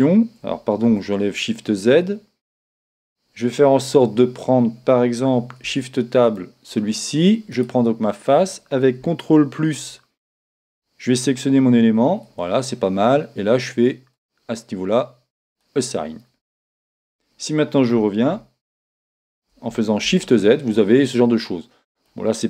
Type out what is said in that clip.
Alors pardon, j'enlève Shift Z. Je vais faire en sorte de prendre par exemple Shift Tab, celui-ci. Je prends donc ma face avec CTRL plus. Je vais sélectionner mon élément. Voilà, c'est pas mal. Et là, je fais à ce niveau-là Assign. Si maintenant je reviens, en faisant Shift Z, vous avez ce genre de choses. Bon là, c'est